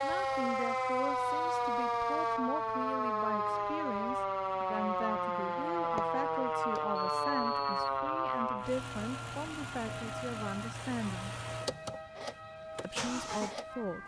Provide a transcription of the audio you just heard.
Nothing, therefore, seems to be taught more clearly by experience than that the will or faculty of assent is free and different from the faculty of understanding. Conceptions of thought.